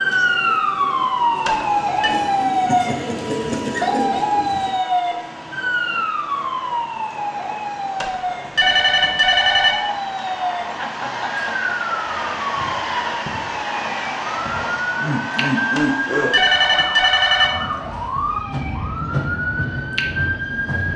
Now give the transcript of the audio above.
(no speech)